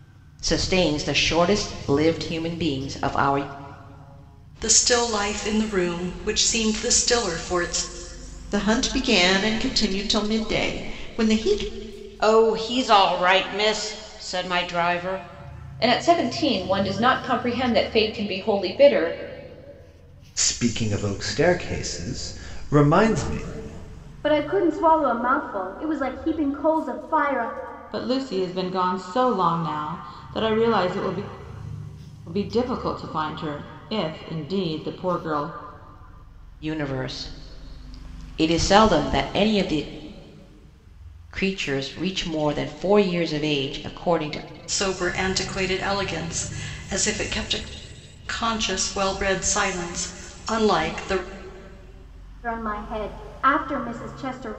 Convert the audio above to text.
sustains the shortest lived human beings of our years. The still life in the room, which seemed the stiller for its... The hunt began and continued till midday, when the heat... "Oh, he's all right, miss," said my driver. And at 17 one does not comprehend that fate can be wholly bitter. Speaking of oak staircases, reminds me... But I couldn't swallow a mouthful. It was like heaping coals of fire. But Lucy has been gone so long now that I realize it will be difficult to find her, if, indeed, the poor girl... Universe. It is seldom that any of the creatures reach more than 4 years of age, according to sober, antiquated elegance, as if it kept a conscious, well-bred silence, unlike the... on my head, after Mrs. Chester...